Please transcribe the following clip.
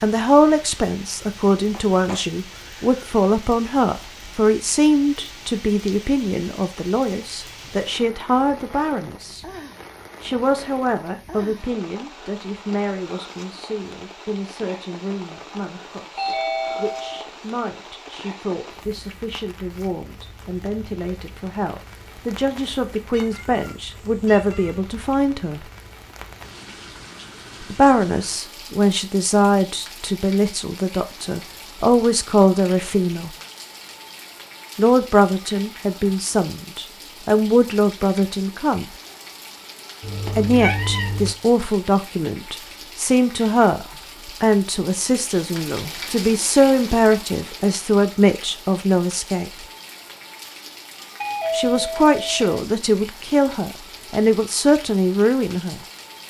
and the whole expense, according to Anjou, would fall upon her, for it seemed to be the opinion of the lawyers that she had hired the Baroness. She was, however, of opinion that if Mary was concealed in a certain room at Manor Cross, which might, she thought, be sufficiently warmed and ventilated for health, the judges of the Queen's Bench would never be able to find her. The Baroness, when she desired to belittle the doctor, always called her a female. Lord Brotherton had been summoned, and would Lord Brotherton come? And yet this awful document seemed to her and to her sisters-in-law to be so imperative as to admit of no escape. She was quite sure that it would kill her, and it would certainly ruin her.